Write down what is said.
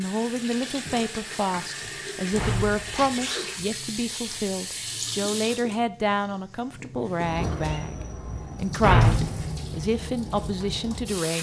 holding the little paper fast, as if it were a promise yet to be fulfilled, Jo laid her head down on a comfortable rag bag and cried, as if in opposition to the rain.